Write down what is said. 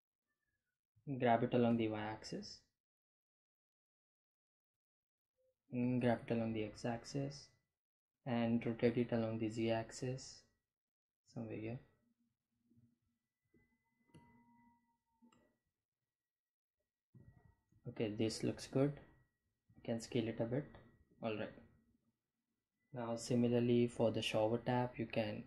Grab it along the y-axis, grab it along the x-axis, and rotate it along the z-axis somewhere here. Okay, this looks good. You can scale it a bit. Alright, now similarly for the shower tap, you can